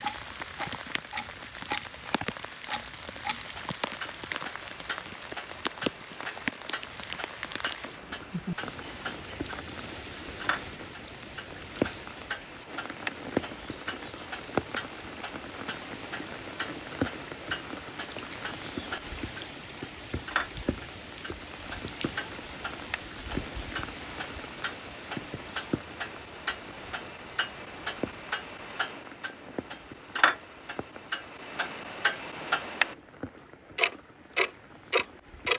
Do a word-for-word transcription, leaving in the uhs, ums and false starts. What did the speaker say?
(no speech)